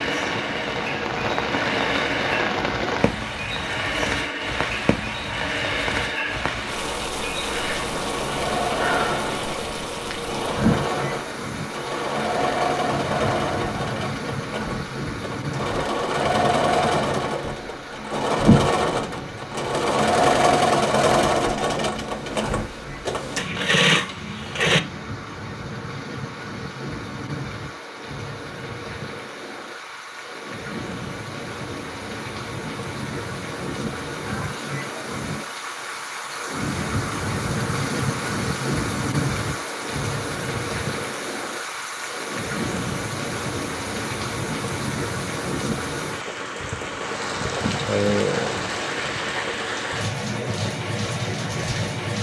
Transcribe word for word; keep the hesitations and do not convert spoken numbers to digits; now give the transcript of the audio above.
Uh,